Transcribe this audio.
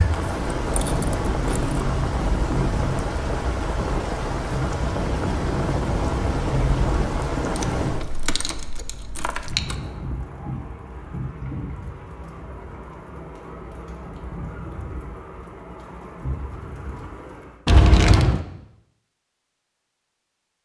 (no speech)